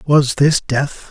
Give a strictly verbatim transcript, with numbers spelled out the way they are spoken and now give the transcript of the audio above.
Was this death?